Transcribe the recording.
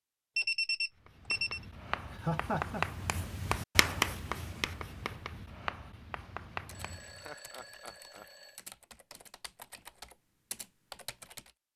(no speech)